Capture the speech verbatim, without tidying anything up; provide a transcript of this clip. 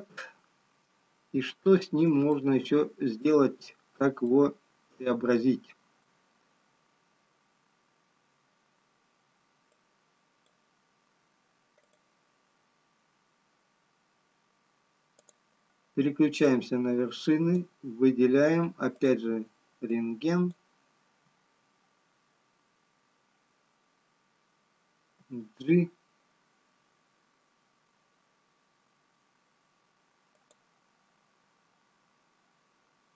И что с ним можно еще сделать, как его преобразить? Переключаемся на вершины, выделяем опять же рентген. G.